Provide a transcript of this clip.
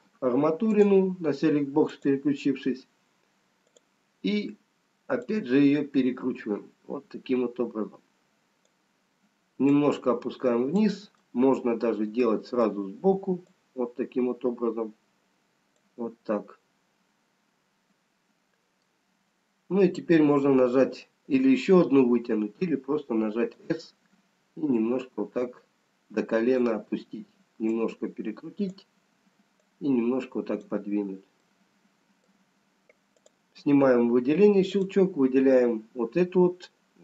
арматурину на Select-Box переключившись. И опять же ее перекручиваем. Вот таким вот образом. Немножко опускаем вниз. Можно даже делать сразу сбоку. Вот таким вот образом. Вот так. Ну и теперь можно нажать или еще одну вытянуть, или просто нажать S. И немножко вот так до колена опустить. Немножко перекрутить. И немножко вот так подвинуть. Снимаем выделение, щелчок. Выделяем вот эту вот